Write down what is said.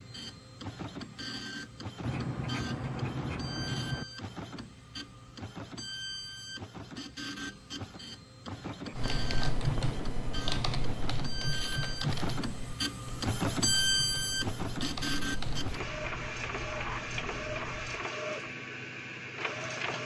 (no speech)